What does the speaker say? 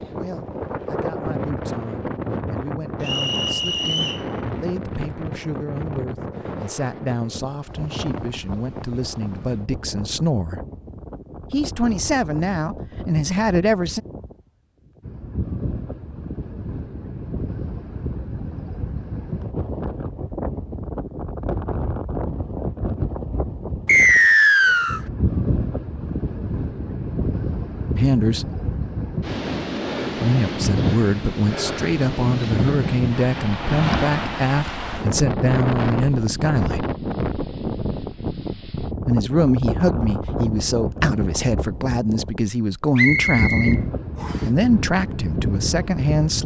Well, I got my boots on, and we went down and slipped in and laid the paper of sugar on the berth, and sat down soft and sheepish and went to listening to Bud Dixon snore. He's 27 now, and has had it ever since. Handers. He never said a word, but went straight up onto the hurricane deck and plunged back aft and sat down on the end of the skylight. In his room he hugged me, he was so out of his head for gladness because he was going traveling, and then tracked him to a second-hand